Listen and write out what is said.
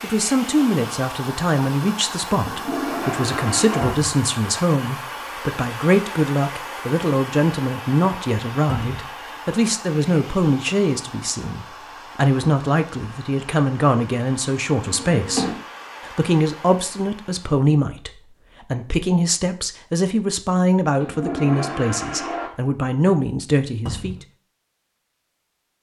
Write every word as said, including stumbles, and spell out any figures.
It was some two minutes after the time when he reached the spot, which was a considerable distance from his home, but by great good luck the little old gentleman had not yet arrived. At least there was no pony chaise to be seen, and it was not likely that he had come and gone again in so short a space. Looking as obstinate as pony might, and picking his steps as if he were spying about for the cleanest places, and would by no means dirty his feet,